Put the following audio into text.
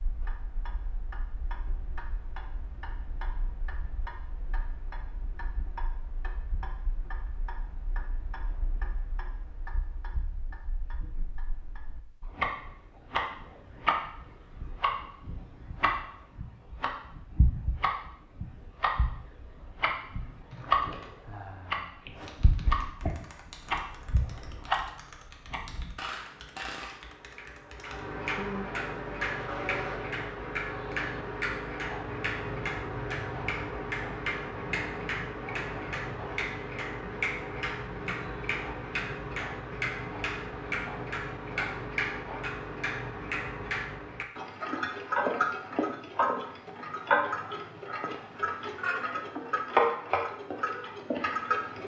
(no speech)